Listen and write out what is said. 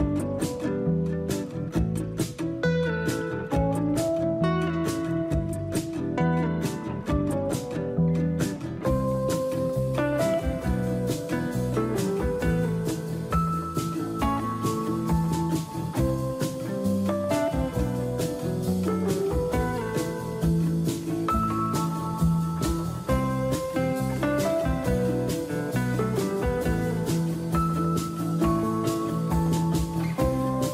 (no speech)